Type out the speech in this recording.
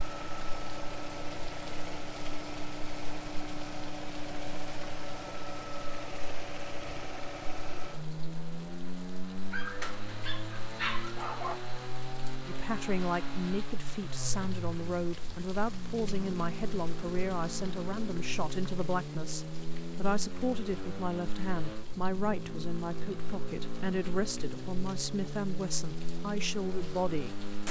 Pattering like naked feet sounded on the road, and without pausing in my headlong career, I sent a random shot into the blackness. But I supported it with my left hand. My right was in my coat pocket, and it rested upon my Smith & Wesson high-shouldered body.